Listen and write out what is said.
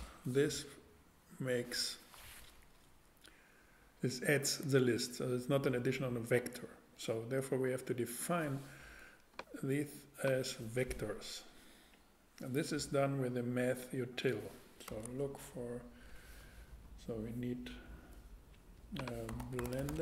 this adds the list, so it's not an addition on a vector. So therefore we have to define these as vectors. And this is done with the math util. So look for, so we need Blender.